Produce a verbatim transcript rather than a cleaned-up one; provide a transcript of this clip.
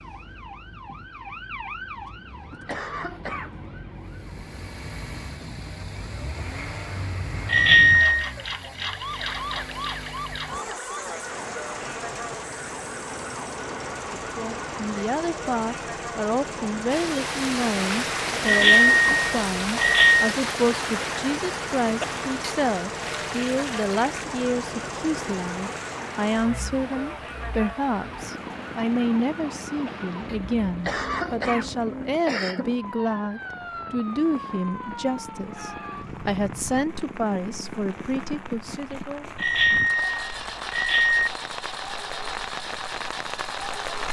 The other parts are often very little known for a length of time, as it was with Jesus Christ himself here the last years of his life. I answer them, perhaps I may never see him again, but I shall ever be glad to do him justice. I had sent to Paris for a pretty considerable